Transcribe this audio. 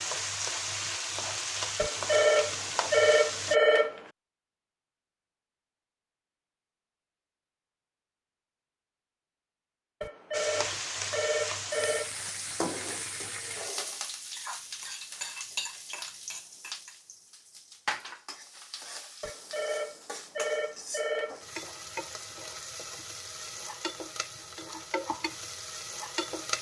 (no speech)